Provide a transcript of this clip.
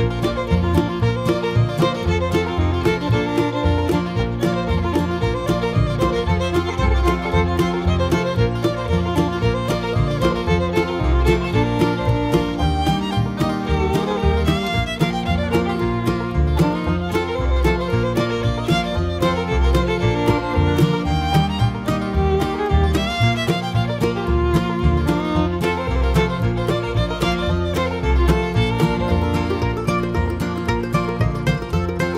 (no speech)